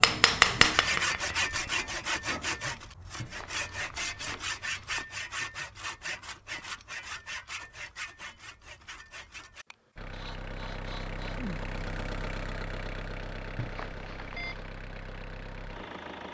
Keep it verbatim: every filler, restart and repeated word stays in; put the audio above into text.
(no speech)